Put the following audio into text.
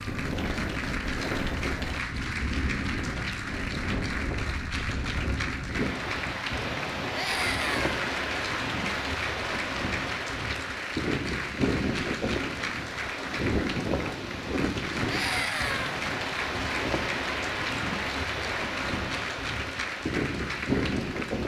(no speech)